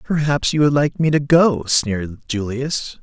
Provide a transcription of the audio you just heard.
"Perhaps you would like me to go," sneered Julius.